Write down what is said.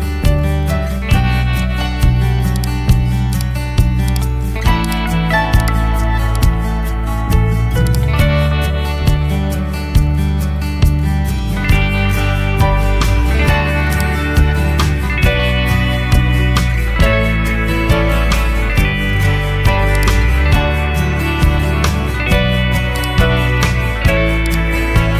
(no speech)